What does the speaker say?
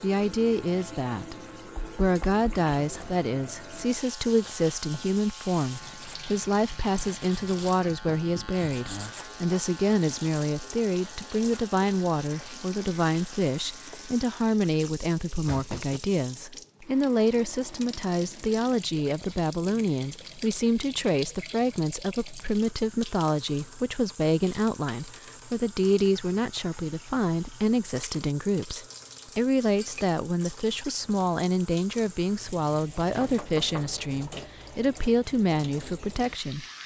The idea is that where a god dies, that is, ceases to exist in human form, his life passes into the waters where he is buried, and this again is merely a theory to bring the divine water or the divine fish into harmony with anthropomorphic ideas. In the later systematized theology of the Babylonians, we seem to trace the fragments of a primitive mythology which was vague in outline, where the deities were not sharply defined and existed in groups. It relates that when the fish was small and in danger of being swallowed by other fish in a stream, it appealed to Manu for protection.